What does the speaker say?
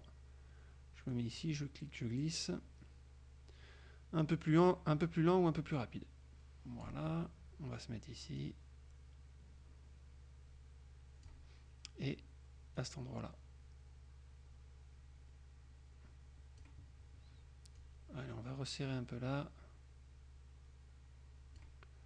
Je me mets ici, je clique, je glisse. Un peu plus lent ou un peu plus rapide. Voilà, on va se mettre ici. Et à cet endroit-là. Allez, on va resserrer un peu là.